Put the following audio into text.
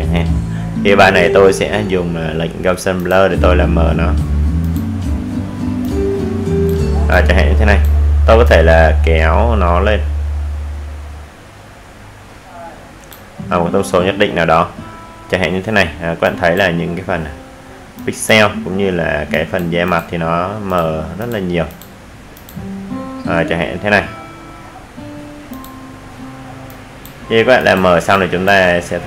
Thì bài này tôi sẽ dùng lệnh Gaussian Blur để tôi làm mờ nó. Chẳng hạn như thế này, tôi có thể là kéo nó lên ở một thông số nhất định nào đó, chẳng hạn như thế này. Các bạn thấy là những cái phần pixel cũng như là cái phần da mặt thì nó mờ rất là nhiều. Chẳng hạn như thế này. Khi các bạn làm mờ xong thì chúng ta sẽ